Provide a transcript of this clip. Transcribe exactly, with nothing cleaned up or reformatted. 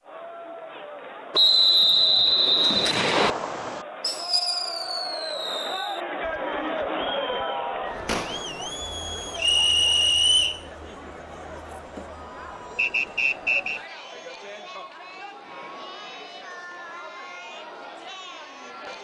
(no speech)